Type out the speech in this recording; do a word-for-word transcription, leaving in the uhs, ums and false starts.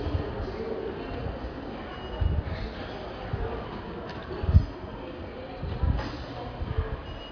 (no speech)